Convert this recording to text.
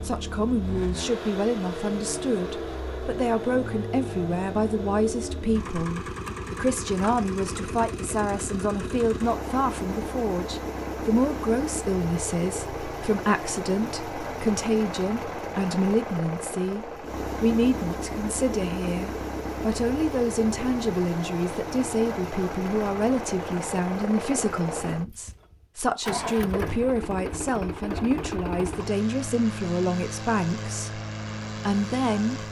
Such common rules should be well enough understood, but they are broken everywhere by the wisest people. The Christian army was to fight the Saracens on a field not far from the forge. The more gross illnesses, from accident, contagion, and malignancy, we need not consider here, but only those intangible injuries that disable people who are relatively sound in the physical sense. Such a stream will purify itself and neutralize the dangerous inflow along its banks. And then,